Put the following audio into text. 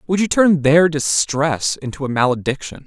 Would you turn their distress into a malediction?